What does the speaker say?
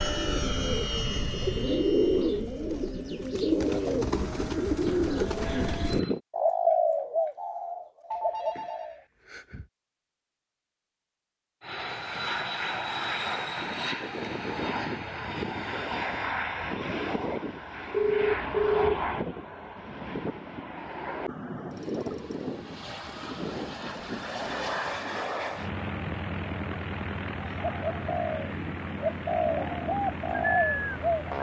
(no speech)